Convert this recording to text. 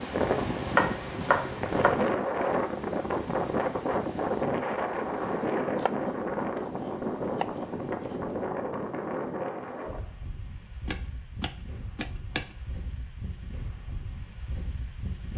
(no speech)